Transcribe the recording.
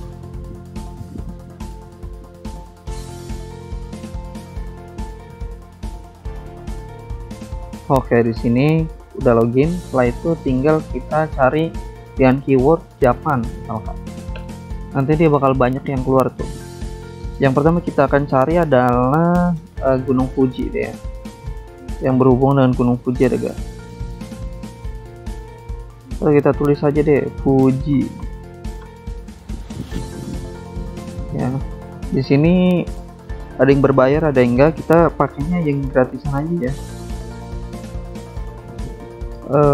Oke, di sini udah login. Setelah itu tinggal kita cari dengan keyword Japan misalkan. Nanti dia bakal banyak yang keluar tuh. Yang pertama kita akan cari adalah Gunung Fuji deh ya. Yang berhubung dengan Gunung Fuji ada guys. Lalu kita tulis saja deh Fuji. Ya. Di sini ada yang berbayar, ada yang enggak. Kita pakainya yang gratisan aja ya.